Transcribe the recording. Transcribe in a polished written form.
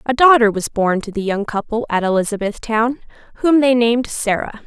A daughter was born to the young couple at Elizabethtown, whom they named Sarah.